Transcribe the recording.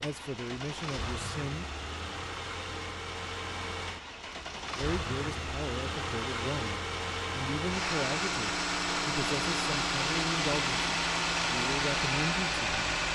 As for the remission of your sin, very greatest power at the court of Rome, and even the coadjutor, who possesses some kindly indulgence, we will recommend you to him.